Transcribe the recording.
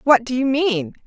What do you mean?